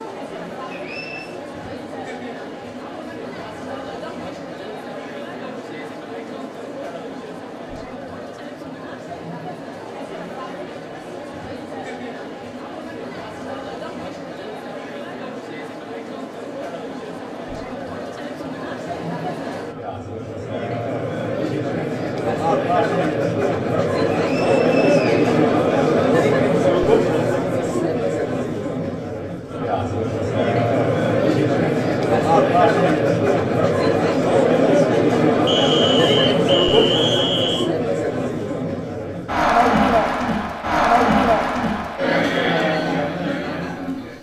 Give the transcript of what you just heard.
(no speech)